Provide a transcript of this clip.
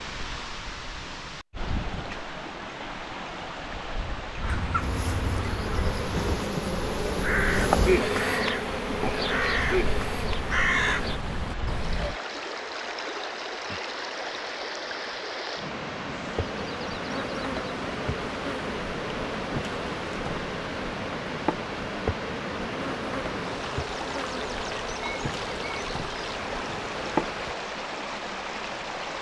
(no speech)